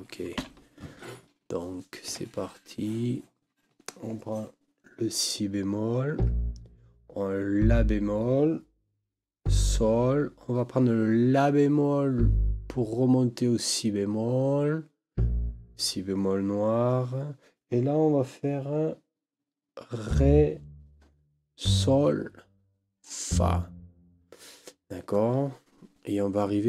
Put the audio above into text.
Ok, donc c'est parti. On prend le si bémol, la bémol, sol. On va prendre le la bémol pour remonter au si bémol noir. Et là, on va faire un ré, sol, fa. D'accord? Et on va arriver